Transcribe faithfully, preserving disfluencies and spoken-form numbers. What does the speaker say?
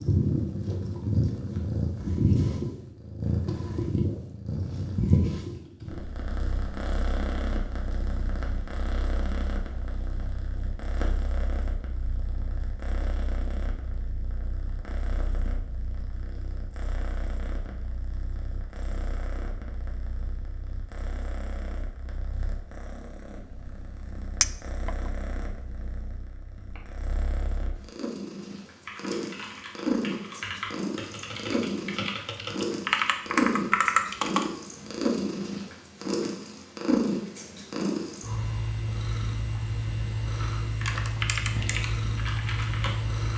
(no speech)